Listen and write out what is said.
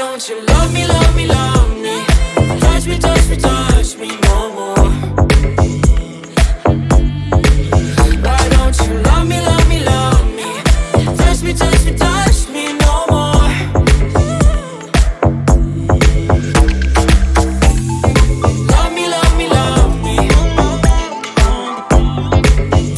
Don't you love me, love me, love me? Touch me, touch me, touch me no more. Why don't you love me, love me, love me? Touch me, touch me, touch me no more. Love me, love me, love me.